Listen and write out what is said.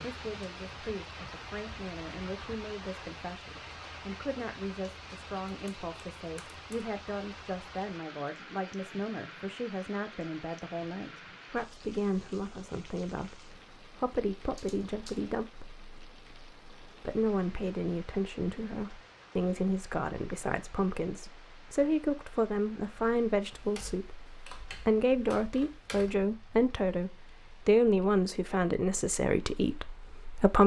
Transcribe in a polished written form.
Miss Woodward was pleased at the frank manner in which he made this confession, and could not resist the strong impulse to say, "You have done just then, my lord, like Miss Milner, for she has not been in bed the whole night." Rex began to mutter something about hoppity-poppity, jumpity-dump, but no one paid any attention to her things in his garden besides pumpkins, so he cooked for them a fine vegetable soup, and gave Dorothy, Ojo, and Toto, the only ones who found it necessary to eat, a pumpkin